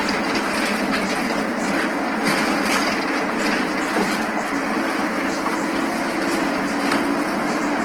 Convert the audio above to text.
(no speech)